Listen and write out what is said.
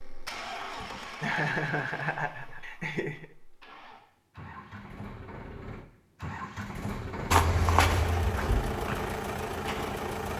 (no speech)